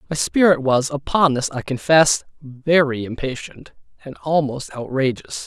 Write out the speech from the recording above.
My spirit was, upon this I confess, very impatient, and almost outrageous.